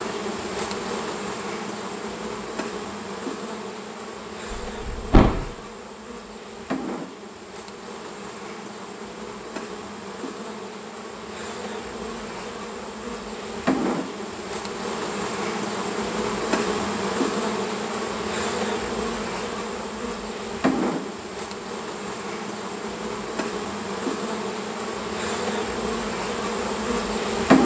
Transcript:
(no speech)